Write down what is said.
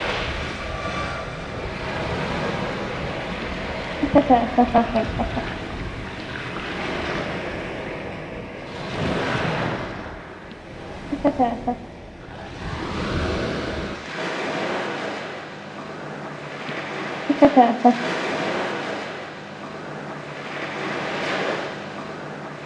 (no speech)